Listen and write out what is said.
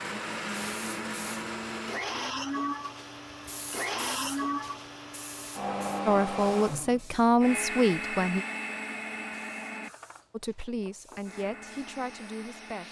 Dorothy looks so calm and sweet when he to please, and yet he tried to do his best.